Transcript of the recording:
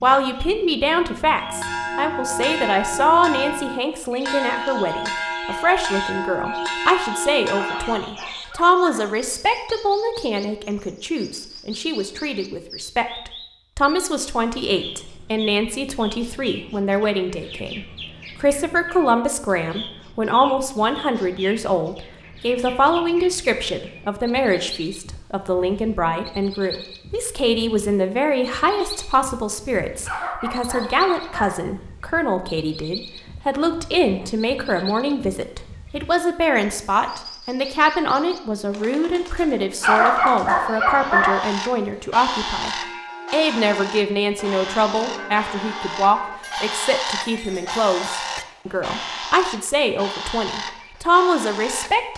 While you pin me down to facts, I will say that I saw Nancy Hanks Lincoln at her wedding, a fresh-looking girl, I should say over 20. Tom was a respectable mechanic and could choose, and she was treated with respect. Thomas was 28, and Nancy 23 when their wedding day came. Christopher Columbus Graham, when almost 100 years old, gave the following description of the marriage feast of the Lincoln bride and groom. Miss Katy was in the very highest possible spirits because her gallant cousin, Colonel Katydid, had looked in to make her a morning visit. It was a barren spot, and the cabin on it was a rude and primitive sort of home for a carpenter and joiner to occupy. Abe never give Nancy no trouble after he could walk, except to keep him in clothes. Girl, I should say over 20. Tom was a respectable